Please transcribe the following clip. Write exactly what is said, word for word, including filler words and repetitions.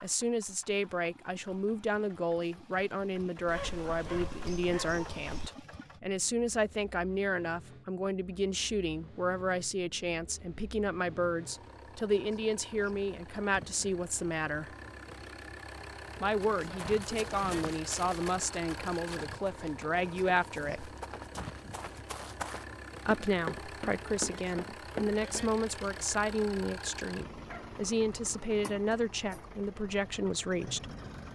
As soon as it's daybreak, I shall move down the gully, right on in the direction where I believe the Indians are encamped. And as soon as I think I'm near enough, I'm going to begin shooting wherever I see a chance and picking up my birds till the Indians hear me and come out to see what's the matter. My word, he did take on when he saw the Mustang come over the cliff and drag you after it. Up now, cried Chris again, and the next moments were exciting in the extreme, as he anticipated another check when the projection was reached.